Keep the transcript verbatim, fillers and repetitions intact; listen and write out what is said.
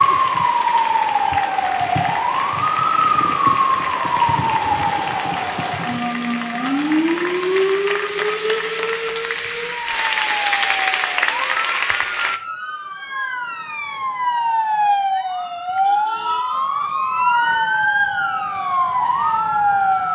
(no speech)